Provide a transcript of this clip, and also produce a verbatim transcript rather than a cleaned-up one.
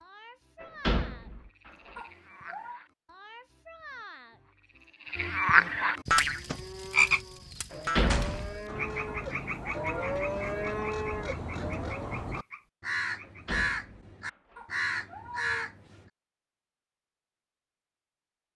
Or frog. Or frog.